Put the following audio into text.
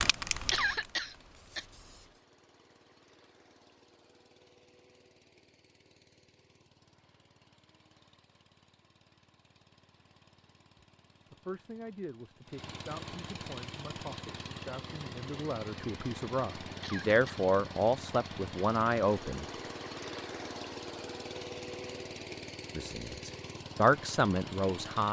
The first thing I did was to take a stout piece of twine from my pocket and fasten the end of the ladder to a piece of rock. We therefore all slept with one eye open. Dark summit rose high.